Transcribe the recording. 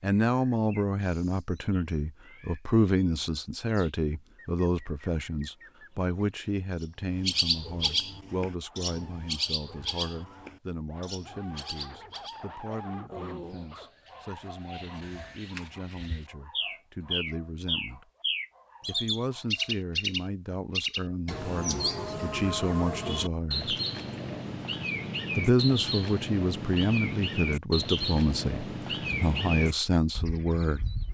And now Marlborough had an opportunity of proving the sincerity of those professions by which he had obtained from a heart well described by himself as harder than a marble chimney-piece, the pardon of an offence such as might have moved even a gentle nature to deadly resentment. If he was sincere, he might doubtless earn the pardon which he so much desired. The business for which he was preeminently fitted was diplomacy, in the highest sense of the word.